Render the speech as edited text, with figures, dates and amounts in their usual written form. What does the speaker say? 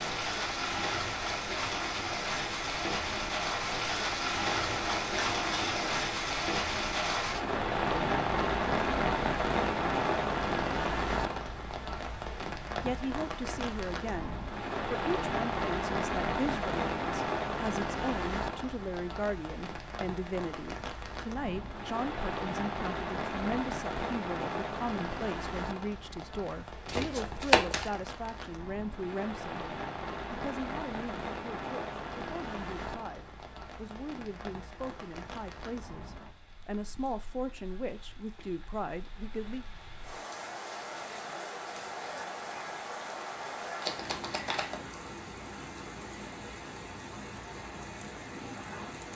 Yet he hoped to see her again, for each one fancies that his romance has its own tutelary guardian and divinity. Tonight John Parkins encountered a tremendous upheaval of the commonplace when he reached his door. A little thrill of satisfaction ran through Remsen, because he had a name to prove which, if ever in due tried, was worthy of being spoken in high places, and a small fortune which, with due pride, he could leave.